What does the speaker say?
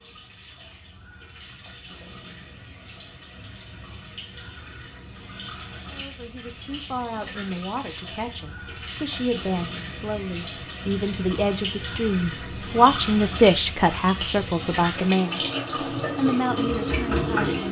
However, he was too far out in the water to catch her, so she advanced slowly, even to the edge of the stream, watching the fish cut half circles about the man. And the mountaineer turned aside again